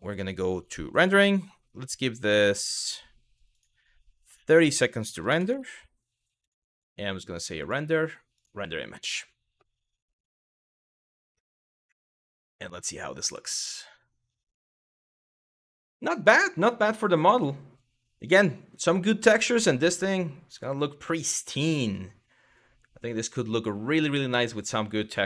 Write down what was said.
we're going to go to rendering. Let's give this 30 seconds to render. And I'm just going to say render image. And let's see how this looks. Not bad for the model. Again, some good textures, and this thing is going to look pristine. I think this could look really, really nice with some good texture.